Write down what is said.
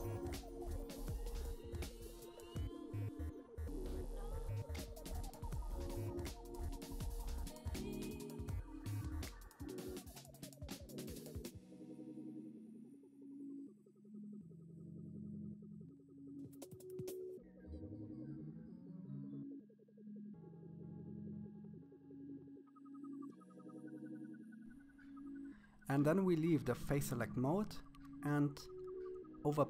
And then we leave the phase select mode, and over